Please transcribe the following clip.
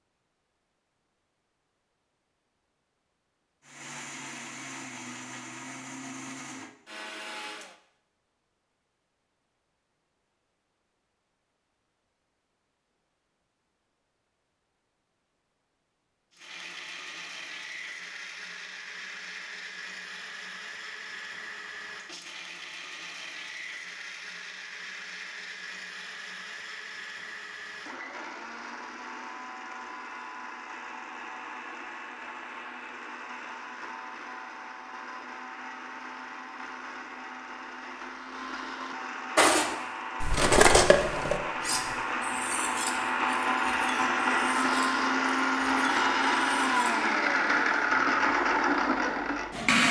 (no speech)